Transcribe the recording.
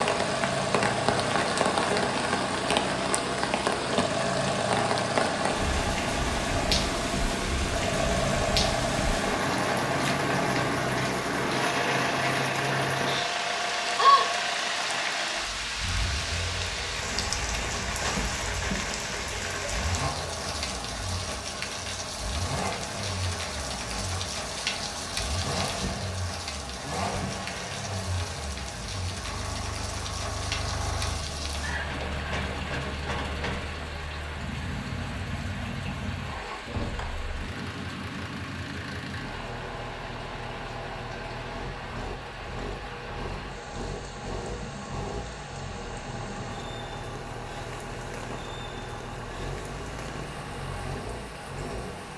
(no speech)